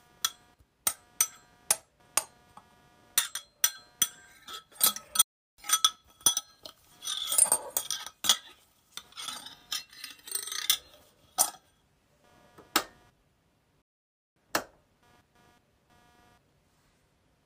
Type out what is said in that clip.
(no speech)